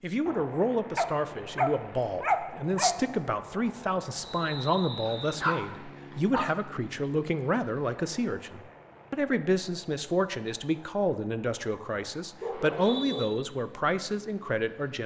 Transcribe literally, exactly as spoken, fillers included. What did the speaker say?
If you were to roll up a starfish into a ball, and then stick about three thousand spines on the ball thus made, you would have a creature looking rather like a sea urchin. Not every business misfortune is to be called an industrial crisis, but only those where prices and credit are generous.